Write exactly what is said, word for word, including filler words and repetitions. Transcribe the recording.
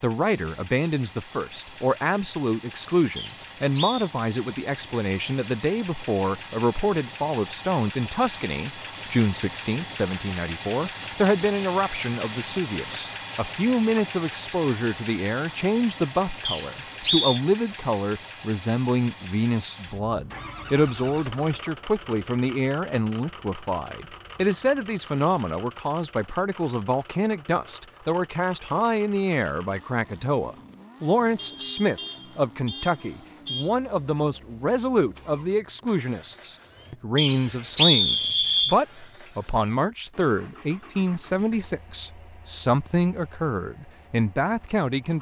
The writer abandons the first, or absolute, exclusion and modifies it with the explanation that the day before a reported fall of stones in Tuscany, June sixteenth, seventeen ninety-four, there had been an eruption of Vesuvius. A few minutes of exposure to the air changed the buff color to a livid color resembling venous blood. It absorbed moisture quickly from the air and liquefied. It is said that these phenomena were caused by particles of volcanic dust that were cast high in the air by Krakatoa. Lawrence Smith of Kentucky, one of the most resolute of the exclusionists, rains of slings. But upon March third, eighteen seventy-six, something occurred in Bath County, Kentucky.